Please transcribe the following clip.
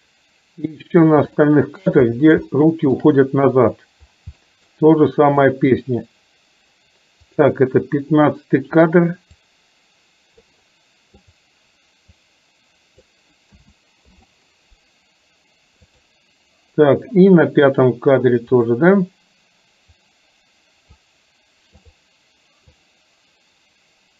И все на остальных кадрах, где руки уходят назад. То же самая песня. Так, это 15-й кадр. Так, и на 5-м кадре тоже, да?